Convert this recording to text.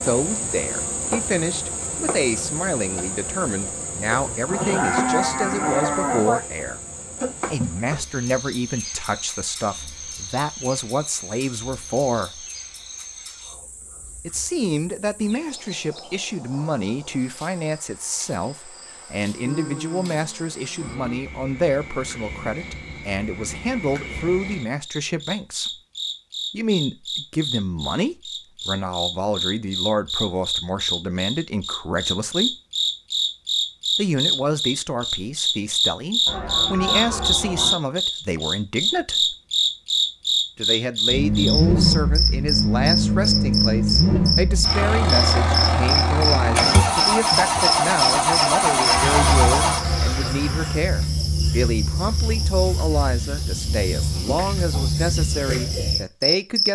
So there, he finished, with a smilingly determined, now everything is just as it was before air. A master never even touched the stuff. That was what slaves were for. It seemed that the mastership issued money to finance itself, and individual masters issued money on their personal credit, and it was handled through the mastership banks. You mean, give them money? Renal Valdry, the Lord Provost Marshal, demanded incredulously. The unit was the star piece, the Stelly. When he asked to see some of it, they were indignant. They had laid the old servant in his last resting place. A despairing message came from Eliza to the effect that now her mother was very ill and would need her care. Billy promptly told Eliza to stay as long as was necessary, that they could get